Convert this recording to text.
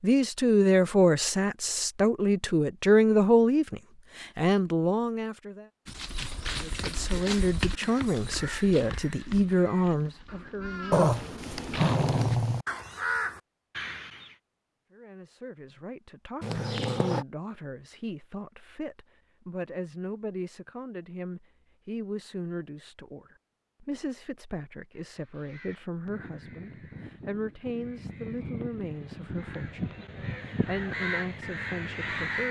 These two, therefore, sat stoutly to it during the whole evening, and long after that, which had surrendered the charming Sophia to the eager arms of her and assert his right to talk to his own daughter as he thought fit, but as nobody seconded him, he was soon reduced to order. Mrs. Fitzpatrick is separated from her husband, and retains the little remains of her fortune, and in acts of friendship to her,